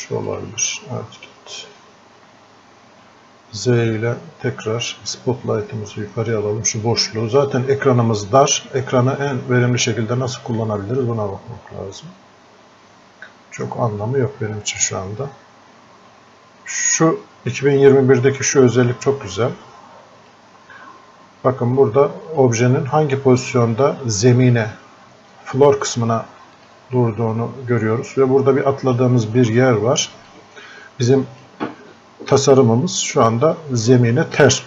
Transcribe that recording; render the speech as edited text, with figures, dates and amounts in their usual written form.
Şuralarmış artık gitti. Z ile tekrar spotlight'ımızı yukarıya alalım. Şu boşluğu. Zaten ekranımız dar. Ekranı en verimli şekilde nasıl kullanabiliriz buna bakmak lazım. Çok anlamı yok benim için şu anda. Şu 2021'deki şu özellik çok güzel. Bakın burada objenin hangi pozisyonda zemine, floor kısmına durduğunu görüyoruz. Ve burada bir atladığımız bir yer var. Bizim tasarımımız şu anda zemine ters